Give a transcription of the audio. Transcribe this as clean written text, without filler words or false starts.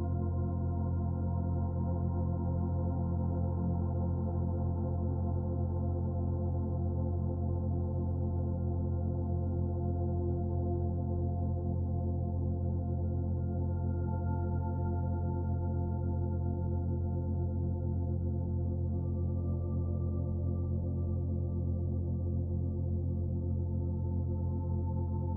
(no speech)